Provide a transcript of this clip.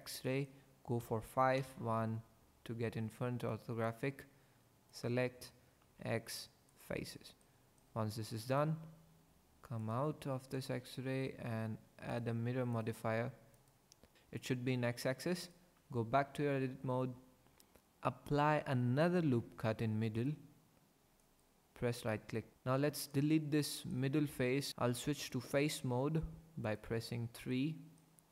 X-ray, go for 5, 1 to get in front orthographic, select X faces. Once this is done, come out of this X-ray and add a mirror modifier. It should be in X-axis. Go back to your edit mode, apply another loop cut in middle, press right click. Now let's delete this middle face. I'll switch to face mode by pressing 3.